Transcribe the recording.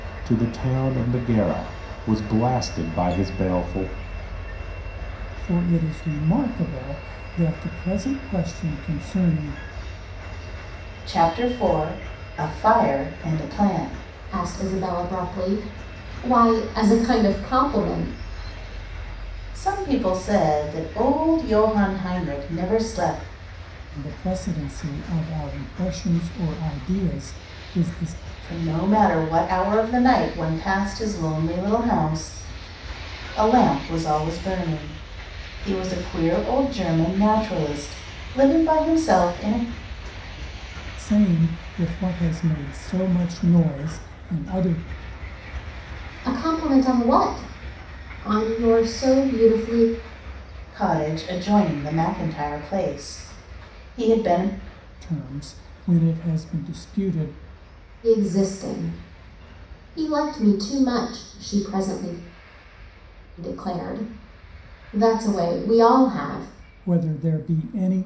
to the town of Megara was blasted by his baleful. For it is remarkable that the present question concerning Chapter 4, A Fire and a Plan, asked Isabel abruptly. Why, as a kind of compliment. Some people said that old Johann Heinrich never slept. The precedency of our impressions or ideas is this. For no matter what hour of the night one passed his lonely little house, a lamp was always burning. He was a queer old German naturalist, living by himself in a... Same with what has made so much noise and other... A compliment on what? On your so beautifully... cottage adjoining the McIntyre place. He had been... terms when it has been disputed... existing. He liked me too much, she presently declared. That's a way we all have. Whether there be any